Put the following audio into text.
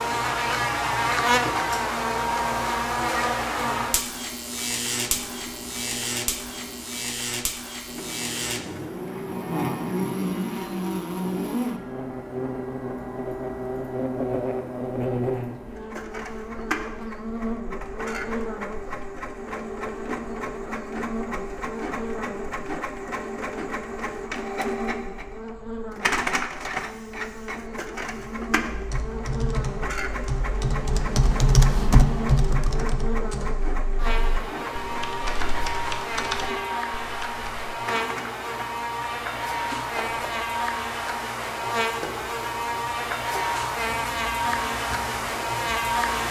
(no speech)